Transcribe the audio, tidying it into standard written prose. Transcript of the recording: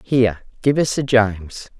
Here, give us a James.